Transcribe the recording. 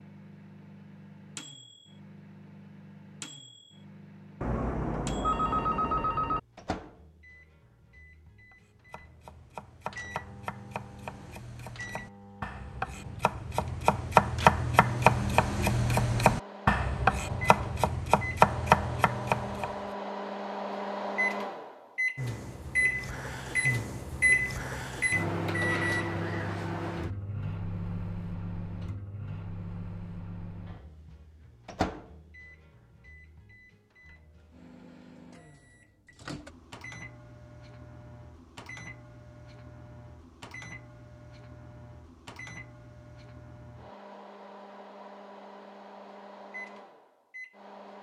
(no speech)